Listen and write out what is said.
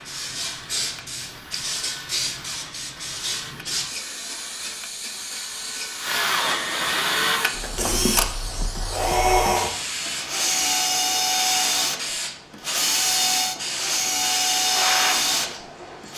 (no speech)